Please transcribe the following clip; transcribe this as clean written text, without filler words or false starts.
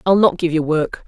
I'll not give you work.